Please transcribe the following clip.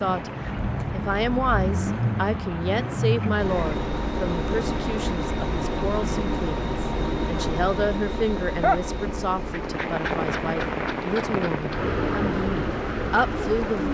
thought, "If I am wise, I can yet save my lord from the persecutions of these quarrelsome queens." And she held out her finger and whispered softly to Butterfly's wife, "Little woman, come here." Up flew the